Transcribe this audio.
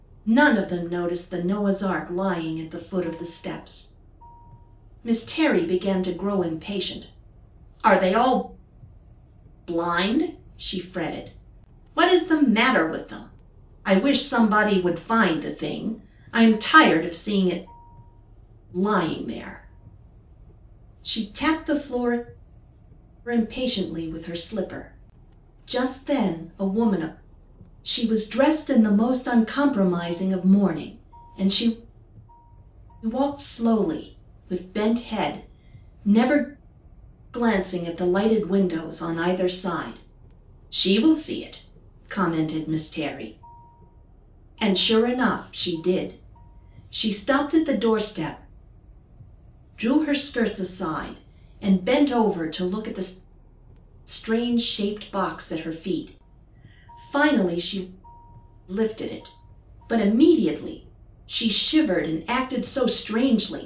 None of them noticed the Noah's Ark lying at the foot of the steps. Miss Terry began to grow impatient. "Are they all blind?" she fretted. "What is the matter with them? I wish somebody would find the thing. I am tired of seeing it lying there." She tapped the floor impatiently with her slipper. Just then a woman. She was dressed in the most uncompromising of mourning, and she walked slowly, with bent head, never glancing at the lighted windows on either side. "She will see it," commented Miss Terry. And sure enough, she did. She stopped at the doorstep, drew her skirts aside, and bent over to look at the strange-shaped box at her feet. Finally she lifted it, but immediately she shivered and acted so strangely